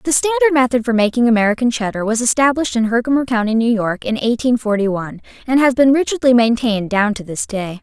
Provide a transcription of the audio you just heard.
The standard method for making American cheddar was established in Herkimer County, New York in 1841, and has been rigidly maintained down to this day.